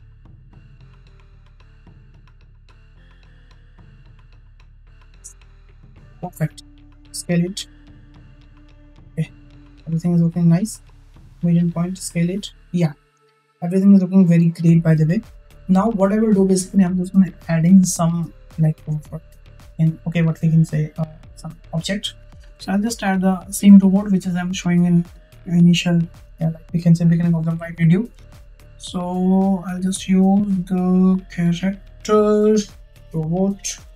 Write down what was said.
Perfect. Scale it. Okay, everything is looking nice. Median point, scale it. Yeah, everything is looking very great, by the way. Now what I will do, basically I'm just going to add in some what we can say some object. So I'll just add the same robot which is I'm showing in initial, like we can say beginning of the my video. So I'll just use the character robot